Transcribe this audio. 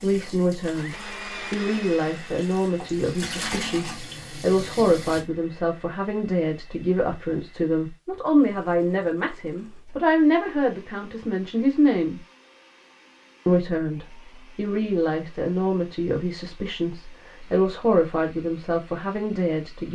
Gleeson returned. He realized the enormity of his suspicions, and was horrified with himself for having dared to give utterance to them. "Not only have I never met him, but I have never heard the Countess mention his name." Returned. He realized the enormity of his suspicions, and was horrified with himself for having dared to